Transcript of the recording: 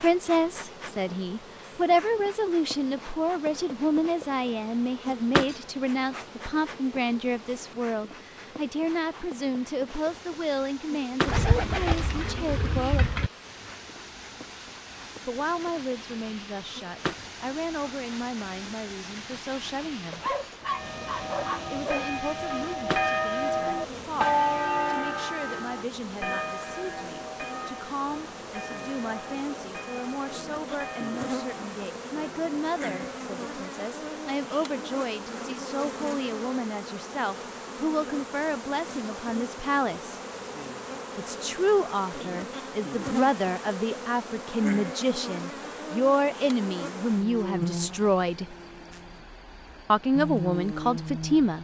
"Princess," said he, "whatever resolution a poor wretched woman as I am may have made to renounce the pomp and grandeur of this world, I dare not presume to oppose the will and commands of so pious and charitable a—" But while my lids remained thus shut, I ran over in my mind my reason for so shutting them. It was an impulsive movement to gain time for thought, to make sure that my vision had not deceived me, to calm and subdue my fancy for a more sober and more certain gait. "My good mother," said the princess, "I am overjoyed to see so holy a woman as yourself, who will confer a blessing upon this palace. Its true author is the brother of the African magician, your enemy, whom you have destroyed." Talking of a woman called Fatima.